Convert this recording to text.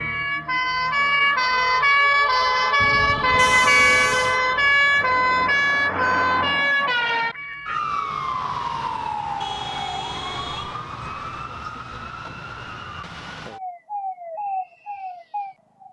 (no speech)